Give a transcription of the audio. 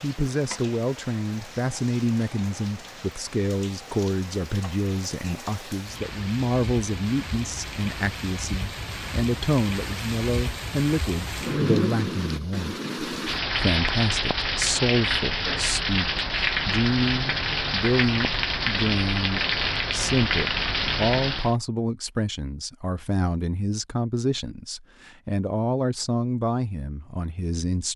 He possessed a well-trained, fascinating mechanism with scales, chords, arpeggios, and octaves that were marvels of neatness and accuracy, and a tone that was mellow and liquid, though lacking in warmth. Fantastic, soulful, sweet, dreamy, brilliant, grand, simple. All possible expressions are found in his compositions, and all are sung by him on his instrument.